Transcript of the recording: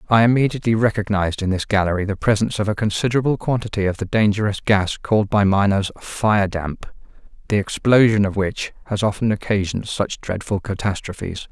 I immediately recognized in this gallery the presence of a considerable quantity of the dangerous gas called by miners fire damp, the explosion of which has often occasioned such dreadful catastrophes.